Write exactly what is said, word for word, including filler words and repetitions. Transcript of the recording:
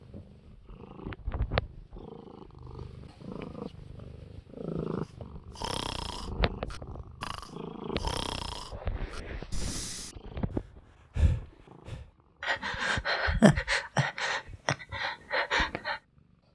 (no speech)